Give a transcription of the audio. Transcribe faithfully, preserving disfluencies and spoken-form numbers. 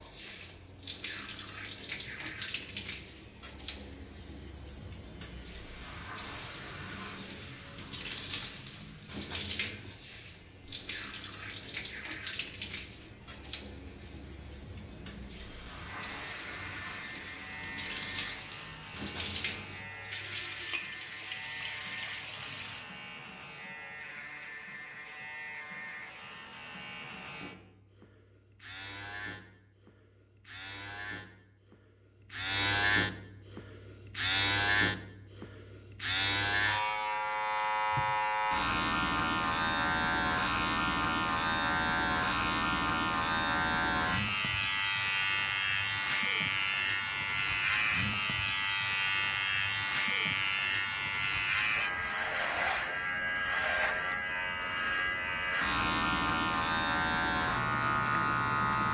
(no speech)